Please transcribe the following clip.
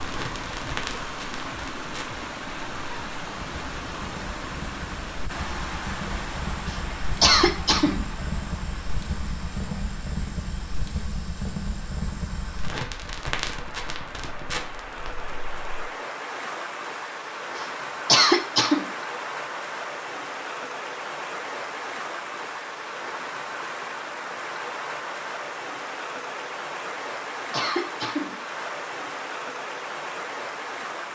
(no speech)